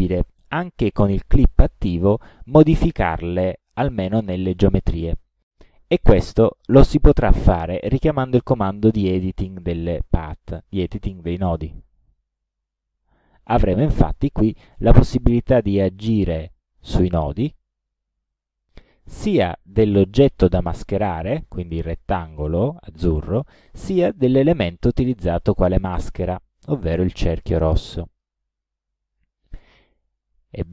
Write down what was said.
anche con il clip attivo modificarle almeno nelle geometrie, e questo lo si potrà fare richiamando il comando di editing delle path, di editing dei nodi. Avremo infatti qui la possibilità di agire sui nodi, sia dell'oggetto da mascherare, quindi il rettangolo azzurro, sia dell'elemento utilizzato quale maschera, ovvero il cerchio rosso.